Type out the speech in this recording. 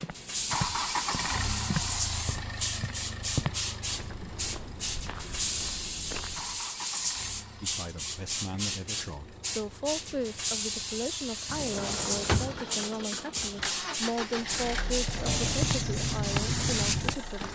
despite of Westman ever shot. So 4/5 of the population of Ireland were Celtic and Roman Catholic. More than 4/5 of the Pacific Islands belong to Catholic